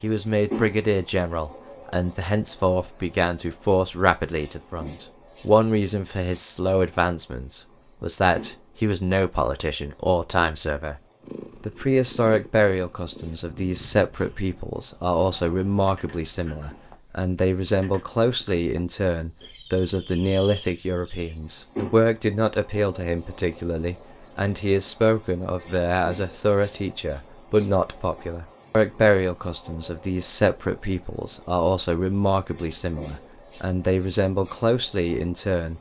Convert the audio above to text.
He was made Brigadier General, and henceforth began to force rapidly to the front. One reason for his slow advancement was that he was no politician or time server. The prehistoric burial customs of these separate peoples are also remarkably similar, and they resemble closely in turn those of the Neolithic Europeans. The work did not appeal to him particularly, and he is spoken of there as a thorough teacher, but not popular. The burial customs of these separate peoples are also remarkably similar, and they resemble closely in turn